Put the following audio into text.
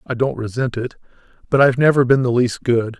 I don't resent it, but I've never been the least good.